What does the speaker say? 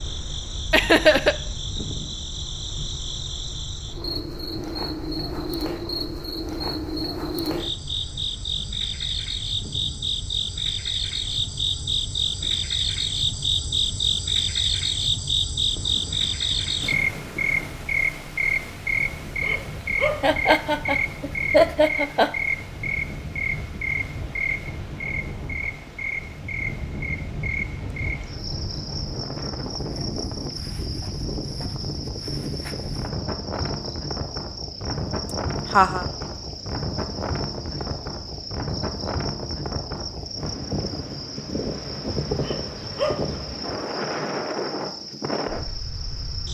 Haha.